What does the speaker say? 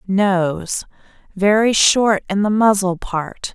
Nose, very short in the muzzle part,